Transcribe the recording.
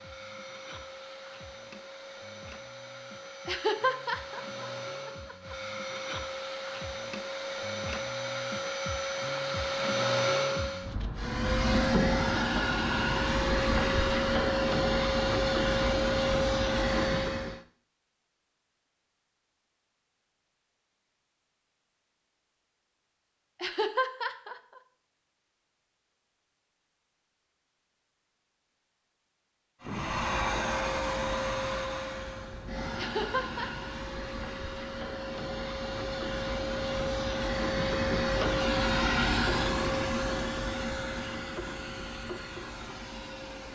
(no speech)